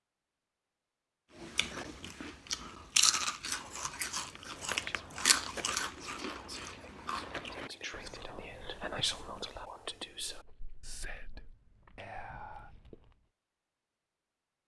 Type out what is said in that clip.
Interested in the end, and I shall not allow one to do so. Said. Yeah.